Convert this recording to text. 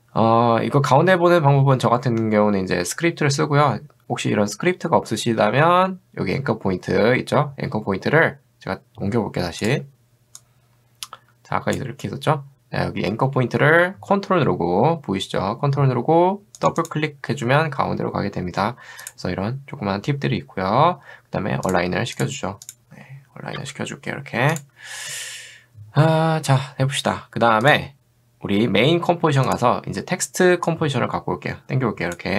이거 가운데 보는 방법은 저 같은 경우는 이제 스크립트를 쓰고요. 혹시 이런 스크립트가 없으시다면 여기 앵커 포인트 있죠? 앵커 포인트를 제가 옮겨볼게요, 다시. 자, 아까 이렇게 있었죠? 네, 여기 앵커 포인트를 컨트롤 누르고, 보이시죠? 컨트롤 누르고 더블 클릭해주면 가운데로 가게 됩니다. 그래서 이런 조그만 팁들이 있고요. 그 다음에 얼라인을 시켜주죠. 네, 얼라인을 시켜줄게요, 이렇게. 자, 해봅시다. 그 다음에 우리 메인 컴포지션 가서 이제 텍스트 컴포지션을 갖고 올게요. 땡겨올게요, 이렇게.